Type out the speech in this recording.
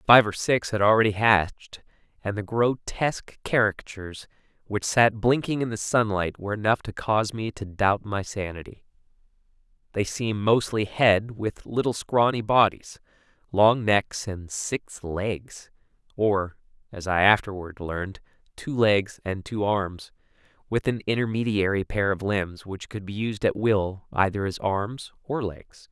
5 or 6 had already hatched, and the grotesque caricatures which sat blinking in the sunlight were enough to cause me to doubt my sanity. They seemed mostly head with little scrawny bodies, long necks, and 6 legs, or, as I afterward learned, 2 legs and 2 arms, with an intermediary pair of limbs which could be used at will either as arms or legs.